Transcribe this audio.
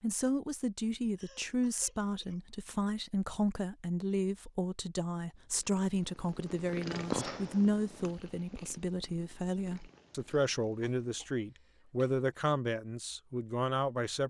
And so it was the duty of the true Spartan to fight and conquer and live or to die, striving to conquer to the very last, with no thought of any possibility of failure. The threshold into the street, whether the combatants who had gone out by separate